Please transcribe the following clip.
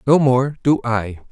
No more do I.